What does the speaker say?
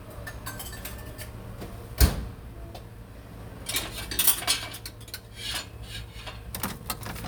(no speech)